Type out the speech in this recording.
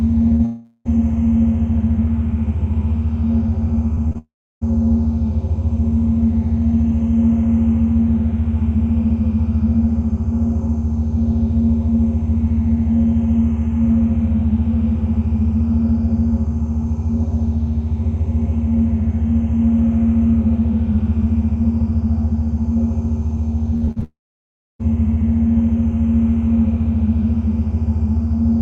(no speech)